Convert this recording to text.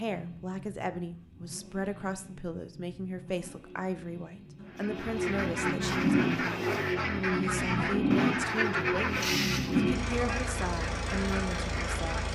Hair, black as ebony, was spread across the pillows, making her face look ivory white, and the prince noticed that she was unhappy. When he softly advanced to her, he could hear her sigh and murmur to herself,